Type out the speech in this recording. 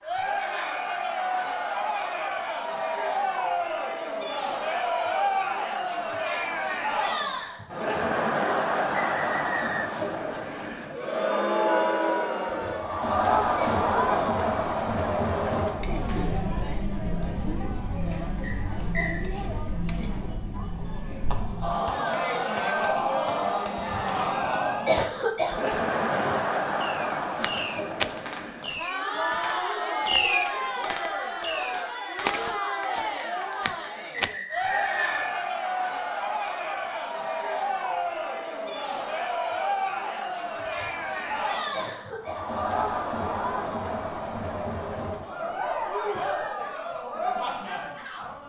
(no speech)